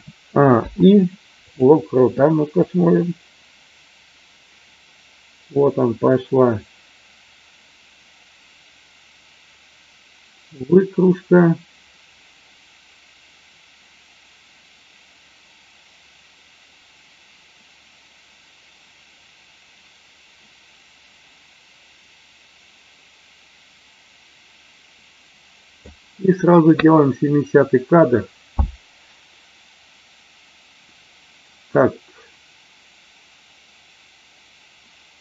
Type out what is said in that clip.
И блок крута, ну-ка смотрим. Вот он пошла. Выкрутка. И сразу делаем 70-й кадр. Так.